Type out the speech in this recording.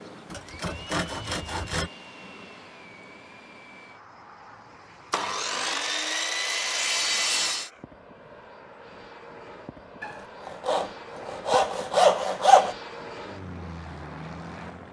(no speech)